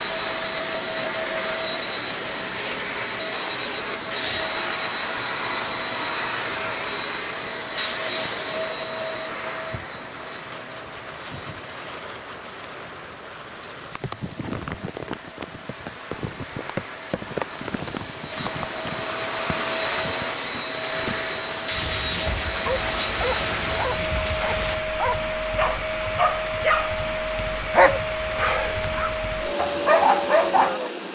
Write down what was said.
(no speech)